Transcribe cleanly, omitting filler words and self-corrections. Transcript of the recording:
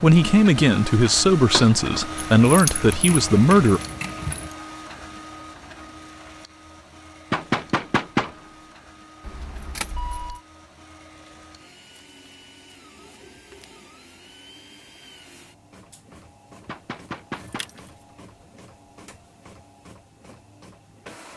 When he came again to his sober senses and learnt that he was the murderer,